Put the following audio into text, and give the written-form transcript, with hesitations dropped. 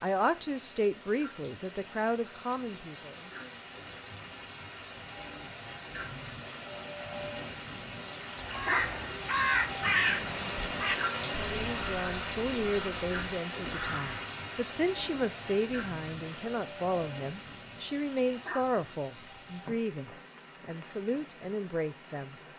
I ought to state briefly that the crowd of common people Pauline is drawn so near that they have entered the town. But since she must stay behind and cannot follow him, she remains sorrowful and grieving, and salute and embrace them.